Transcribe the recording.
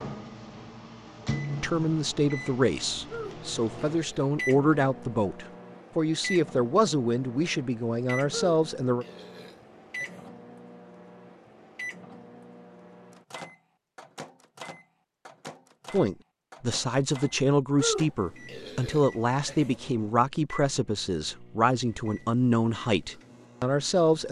determine the state of the race, so Featherstone ordered out the boat. For you see, if there was a wind, we should be going on ourselves, and the... point. The sides of the channel grew steeper, until at last they became rocky precipices, rising to an unknown height. On ourselves,